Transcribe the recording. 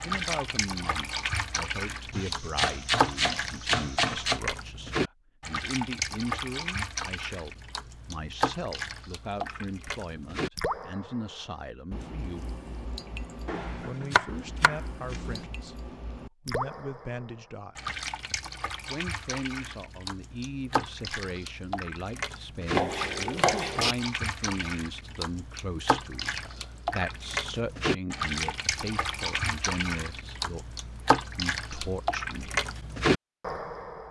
In about a month, I hope to be a bride, continued Mr. Rochester, and in the interim I shall myself look out for employment and an asylum for you. When we first met our friends, we met with bandaged eyes. When friends are on the eve of separation, they like to spend the little time that remains to them close to each other. That searching and yet faithful and generous look you torture me.